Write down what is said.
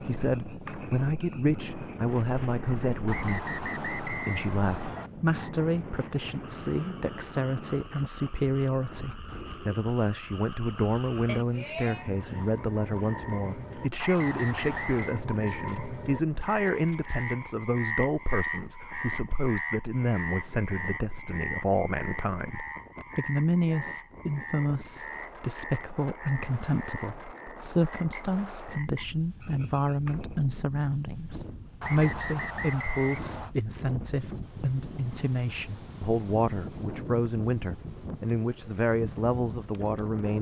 She said, "When I get rich, I will have my Cosette with me." Then she laughed. Mastery, proficiency, dexterity, and superiority. Nevertheless, she went to a dormer window in the staircase and read the letter once more. It showed, in Shakespeare's estimation, his entire independence of those dull persons who supposed that in them was centered the destiny of all mankind. Ignominious, infamous, despicable, and contemptible. Circumstance, condition, environment, and surroundings. Motive, impulse, incentive, and intimation. Hold water, which froze in winter, and in which the various levels of the water remained